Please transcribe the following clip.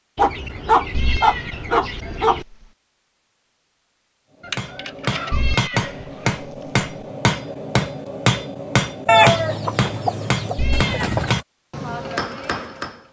(no speech)